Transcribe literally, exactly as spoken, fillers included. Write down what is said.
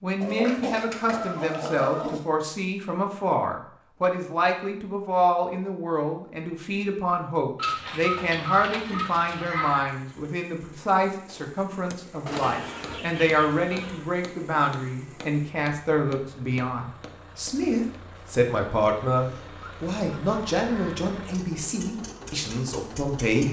When men have accustomed themselves to foresee from afar what is likely to befall in the world and to feed upon hope, they can hardly confine their minds within the precise circumference of life, and they are ready to break the boundary and cast their looks beyond. "Smith," said my partner, "why not General John A B C, Visions of Pompeii?"